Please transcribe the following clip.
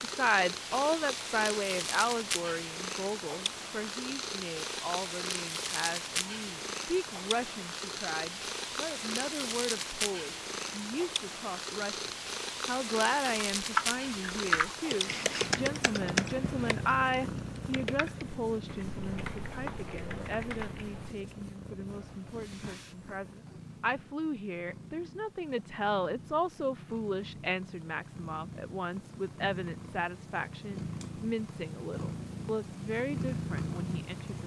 Besides, all that's by way of allegory in Gogol, for he's made all the names has a meaning. Speak Russian, she cried. What another word of Polish. You used to talk Russian. How glad I am to find you here, too. Gentlemen, He addressed the Polish gentleman with the pipe again, evidently taking him for the most important person present. I flew here. There's nothing to tell. It's all so foolish, answered Maximov at once, with evident satisfaction, mincing a little. Looked very different when he entered the